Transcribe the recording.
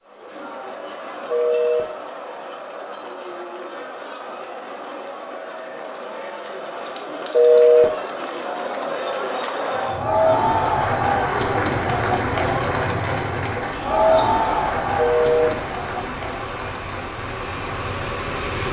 (no speech)